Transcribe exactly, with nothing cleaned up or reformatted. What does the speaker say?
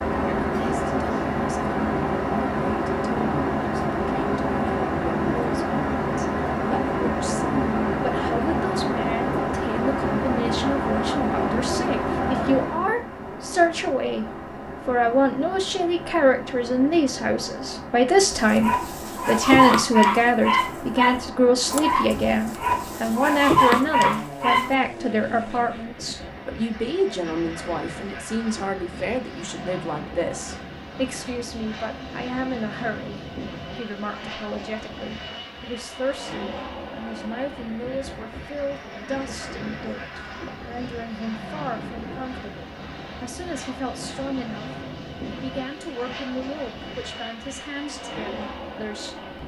But how would those men obtain the combination of which and how they're safe? If you are, search away, for I want no shady characters in these houses. By this time, the tenants who had gathered began to grow sleepy again, and one after another went back to their apartments. But you be a gentleman's wife, and it seems hardly fair that you should live like this. Excuse me, but I am in a hurry, he remarked apologetically. He was thirsty, and his mouth and nose were filled with dust and dirt, rendering him far from comfortable. As soon as he felt strong enough, he began to work in the rope which bound his hands together. There's